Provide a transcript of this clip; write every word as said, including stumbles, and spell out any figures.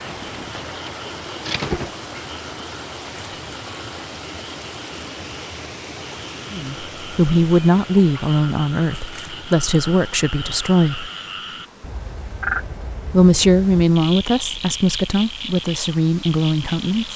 whom he would not leave alone on earth, lest his work should be destroyed. "Will monsieur remain long with us?" asked Mousqueton, with a serene and glowing countenance.